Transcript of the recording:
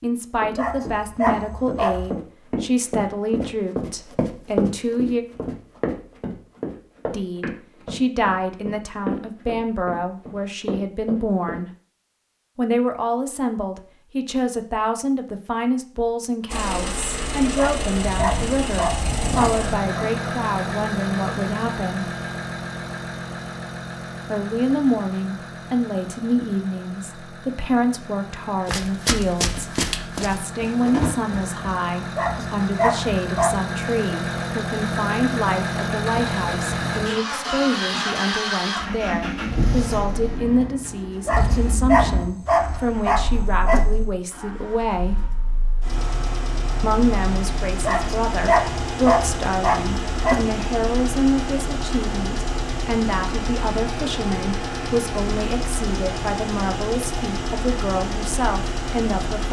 In spite of the best medical aid, she steadily drooped, and 2 years she died in the town of Bamborough, where she had been born. When they were all assembled, he chose 1,000 of the finest bulls and cows and drove them down the river, followed by a great crowd wondering what would happen. Early in the morning and late in the evenings, the parents worked hard in the fields, resting when the sun was high under the shade of some tree. Her confined life at the lighthouse and the exposure she underwent there resulted in the disease of consumption, from which she rapidly wasted away. Among them was Grace's brother, Brooks Darling, and the heroism of his achievement and that of the other fishermen was only exceeded by the marvelous feat of the girl herself and of her